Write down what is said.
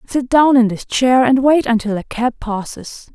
Sit down in this chair and wait until a cab passes.